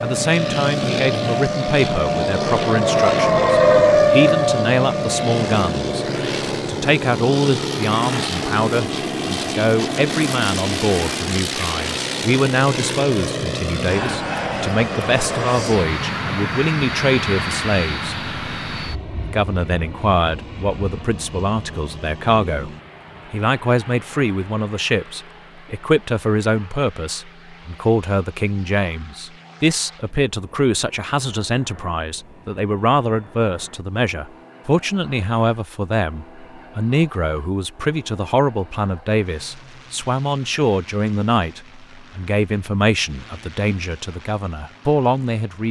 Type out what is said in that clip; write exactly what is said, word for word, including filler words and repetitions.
At the same time, he gave them a written paper with their proper instructions, even to nail up the small guns, to take out all the arms and powder, and to go every man on board the new prize. We were now disposed, continued Davis, to make the best of our voyage, and would willingly trade here for slaves. The governor then inquired what were the principal articles of their cargo. He likewise made free with one of the ships, equipped her for his own purpose, and called her the King James. This appeared to the crew such a hazardous enterprise that they were rather adverse to the measure. Fortunately, however, for them, a negro who was privy to the horrible plan of Davis swam on shore during the night and gave information of the danger to the governor. Before long they had reached